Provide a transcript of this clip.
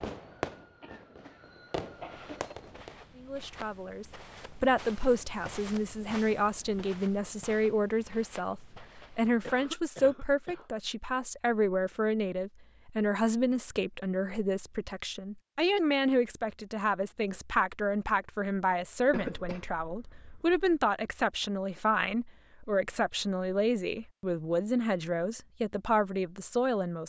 English travelers, but at the post houses Mrs. Henry Austen gave the necessary orders herself, and her French was so perfect that she passed everywhere for a native, and her husband escaped under this protection. A young man who expected to have his things packed or unpacked for him by a servant when he traveled would have been thought exceptionally fine, or exceptionally lazy. With woods and hedgerows, yet the poverty of the soil in most